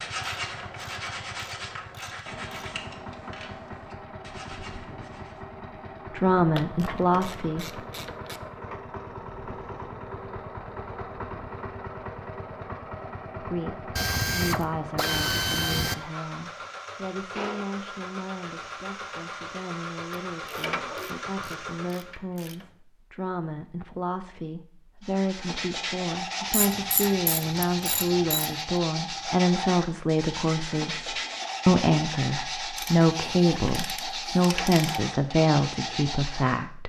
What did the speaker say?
Drama and philosophy. We revise our lives from years to hand. Yet the same national mind expressed once again in their literature, in epic and lyric poems, drama and philosophy, a very complete form. We find Cecilia and the Mounds of Toledo at his door, and himself has laid the courses. No anchor, no cable, no fences avail to keep a fact.